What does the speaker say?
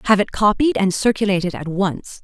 Have it copied and circulated at once.